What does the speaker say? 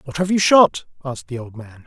"What have you shot?" asked the old man.